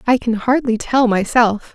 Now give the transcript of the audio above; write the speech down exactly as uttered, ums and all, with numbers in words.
I can hardly tell myself.